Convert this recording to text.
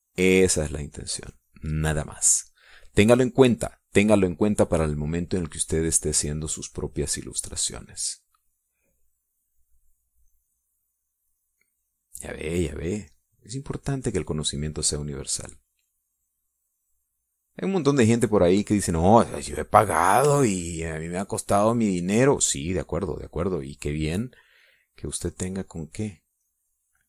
Esa es la intención, nada más. Téngalo en cuenta para el momento en el que usted esté haciendo sus propias ilustraciones. Ya ve. Es importante que el conocimiento sea universal. Hay un montón de gente por ahí que dice, no, yo he pagado y a mí me ha costado mi dinero. Sí, de acuerdo. Y qué bien que usted tenga con qué.